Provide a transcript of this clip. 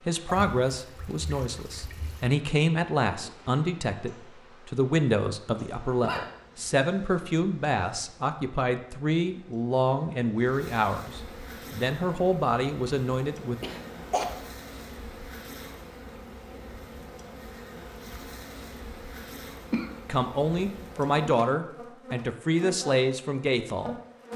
His progress was noiseless, and he came at last, undetected, to the windows of the upper level. 7 perfumed baths occupied 3 long and weary hours. Then her whole body was anointed with come only for my daughter and to free the slaves from Gaethal.